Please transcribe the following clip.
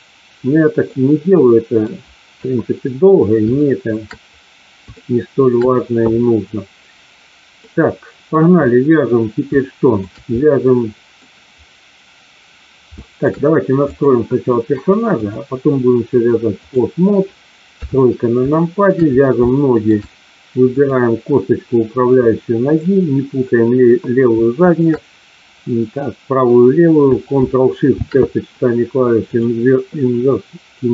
Но я так не делаю, это в принципе долго, и мне это не столь важно и нужно. Так, погнали, вяжем теперь что? Вяжем. Так, давайте настроим сначала персонажа, а потом будем все вязать. Вот мод, тройка на нампаде, вяжем ноги, выбираем косточку управляющую ноги, не путаем левую заднюю, так, правую левую, Ctrl-Shift, сочетание клавиш, инверс